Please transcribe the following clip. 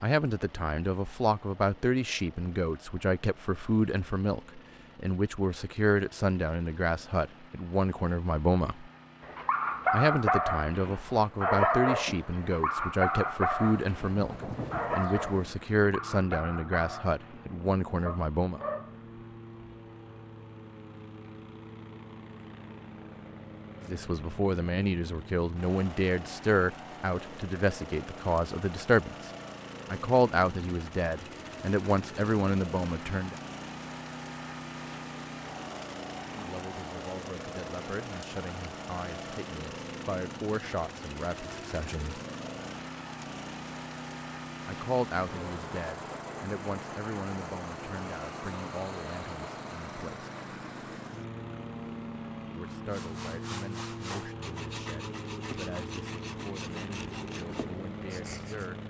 I happened at the time to have a flock of about 30 sheep and goats, which I kept for food and for milk, and which were secured at sundown in a grass hut at one corner of my boma. I happened at the time to have a flock of about 30 sheep and goats, which I kept for food and for milk, and which were secured at sundown in a grass hut at one corner of my boma. This was before the man-eaters were killed. No one dared stir out to investigate the cause of the disturbance. I called out that he was dead, and at once everyone in the boma turned. He leveled his revolver at the dead leopard, and shutting his eyes tightly, fired 4 shots in rapid succession. I called out that he was dead, and at once everyone in the boma turned out, bringing all the lanterns in place. We were startled by a tremendous commotion when he was dead, but as this was before the man-eaters were killed, no one dared stir